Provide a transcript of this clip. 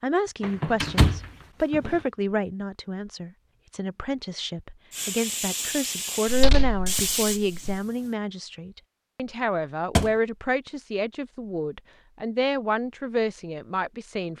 I'm asking you questions, but you're perfectly right not to answer. It's an apprenticeship against that cursed quarter of an hour before the examining magistrate. However, where it approaches the edge of the wood, and there one traversing it might be seen